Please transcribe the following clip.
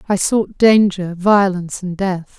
I sought danger, violence, and death.